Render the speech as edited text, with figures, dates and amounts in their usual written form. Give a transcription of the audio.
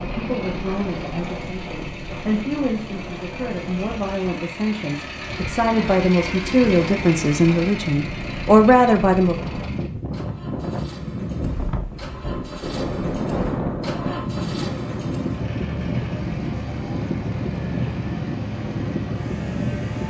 People were thrown into agitation, and few instances occurred of more violent dissensions excited by the most material differences in religion, or rather by the most...